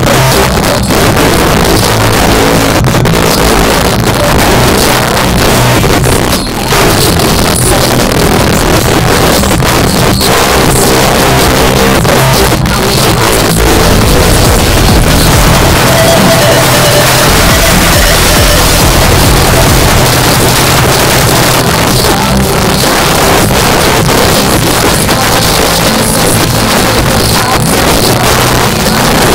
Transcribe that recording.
(no speech)